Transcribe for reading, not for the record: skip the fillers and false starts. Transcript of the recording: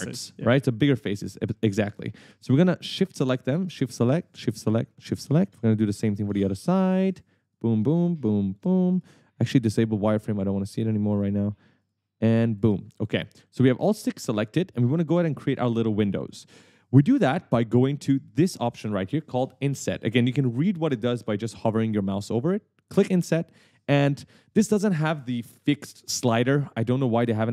right? So bigger faces, exactly. So we're going to shift select them, shift select, shift select, shift select. We're going to do the same thing for the other side. Boom, boom, boom, boom. Actually, disable wireframe. I don't want to see it anymore right now. And boom. Okay, so we have all 6 selected, and we want to go ahead and create our little windows. We do that by going to this option right here called Inset. Again, you can read what it does by just hovering your mouse over it. Click Inset, and this doesn't have the fixed slider. I don't know why they haven't